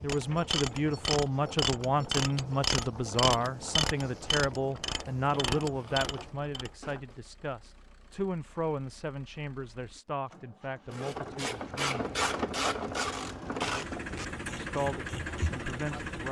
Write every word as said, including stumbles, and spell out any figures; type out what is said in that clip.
There was much of the beautiful, much of the wanton, much of the bizarre, something of the terrible, and not a little of that which might have excited disgust. To and fro in the seven chambers there stalked, in fact, a multitude of dreams, stalled and prevented